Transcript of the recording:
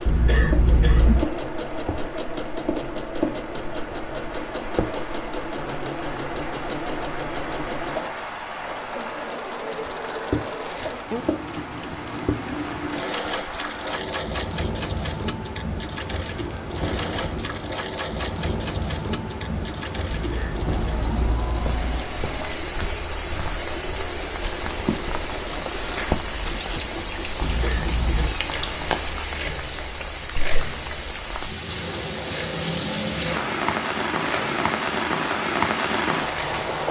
(no speech)